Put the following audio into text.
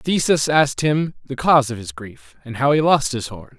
Theseus asked him the cause of his grief, and how he lost his horn.